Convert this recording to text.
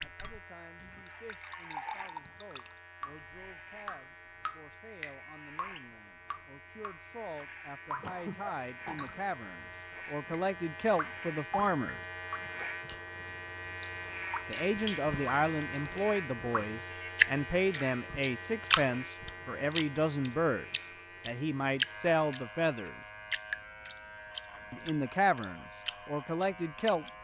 At other times, he fished in his father's boat, or drove calves for sale on the mainland, or cured salt after high tide in the caverns, or collected kelp for the farmers. The agent of the island employed the boys and paid them a 6 for every dozen birds, that he might sell the feathers in the caverns, or collected kelp